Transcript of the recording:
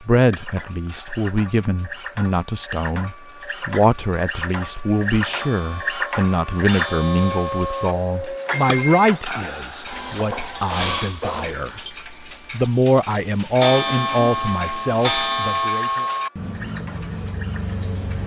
Bread, at least, will be given, and not a stone. Water, at least, will be sure, and not vinegar mingled with gall. My right is what I desire. The more I am all in all to myself, the greater...